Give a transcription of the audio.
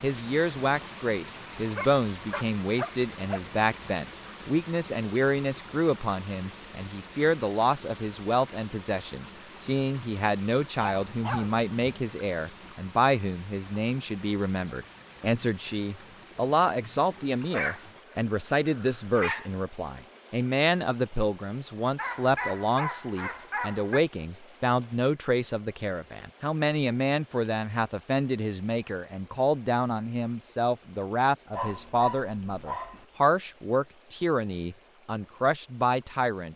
His years waxed great, his bones became wasted, and his back bent. Weakness and weariness grew upon him, and he feared the loss of his wealth and possessions, seeing he had no child whom he might make his heir, and by whom his name should be remembered. Answered she, Allah exalt the Emir, and recited this verse in reply. A man of the pilgrims once slept a long sleep, and awaking, found no trace of the caravan. How many a man for them hath offended his Maker, and called down on himself the wrath of his father and mother. Harsh work tyranny, uncrushed by tyrant,